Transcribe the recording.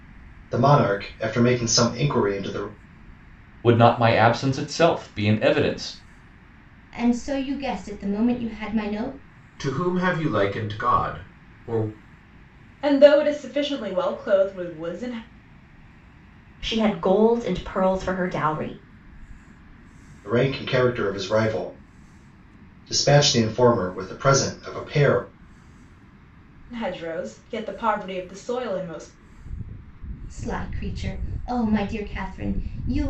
The monarch, after making some inquiry into the... Would not my absence itself be in evidence? And so you guessed it the moment you had my note? To whom have you likened God? Or... And though it is sufficiently well clothed with woods and... She had gold and pearls for her dowry. The rank and character of his rival dispatched the informer with the present of a pair hedgerows, yet the poverty of the soil in most... Sly creature! Oh, my dear Catherine, you...